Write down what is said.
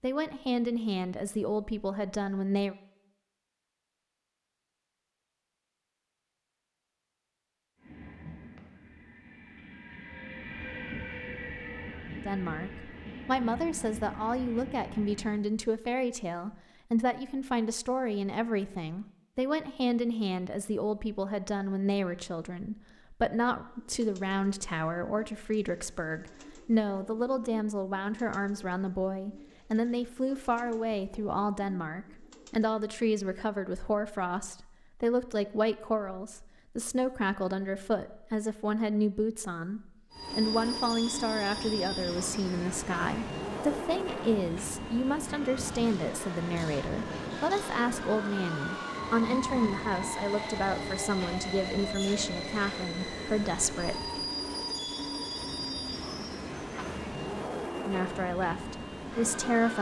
They went hand in hand as the old people had done when they Denmark. My mother says that all you look at can be turned into a fairy tale, and that you can find a story in everything. They went hand in hand as the old people had done when they were children, but not to the Round Tower or to Frederiksberg. No, the little damsel wound her arms round the boy, and then they flew far away through all Denmark. And all the trees were covered with hoarfrost. They looked like white corals. The snow crackled underfoot, as if one had new boots on. And one falling star after the other was seen in the sky. "The thing is, you must understand it," said the narrator. "Let us ask old Nanny." On entering the house, I looked about for someone to give information to Catherine, her desperate. And after I left, I was terrified.